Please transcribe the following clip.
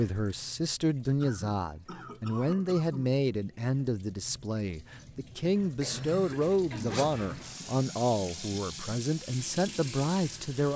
with her sister Dunyazad, and when they had made an end of the display, the king bestowed robes of honour on all who were present, and sent the brides to their